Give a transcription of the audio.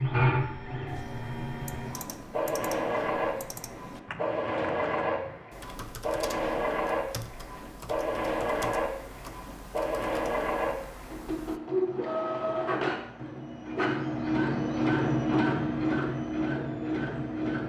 (no speech)